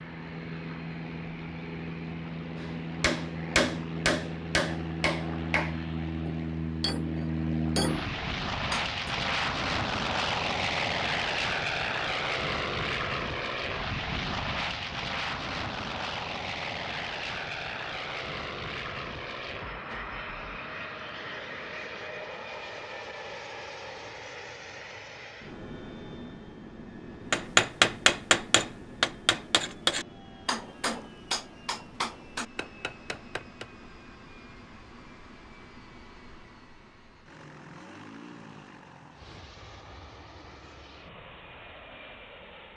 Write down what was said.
(no speech)